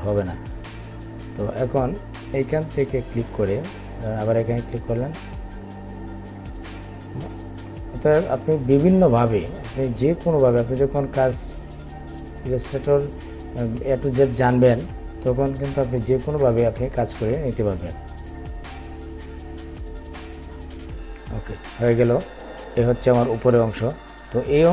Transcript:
হবে না। তো এখন এইখান থেকে ক্লিক করে আবার এখানে ক্লিক করলেন। অর্থাৎ আপনি বিভিন্নভাবে আপনি যে কোনোভাবে আপনি যখন কাজ ইলাস্ট্রেটর A to Z জানবেন তখন কিন্তু আপনি যে কোনোভাবে আপনি কাজ করে নিতে পারবেন। ওকে, হয়ে গেল। এই হচ্ছে আমার উপরের অংশ। তো এই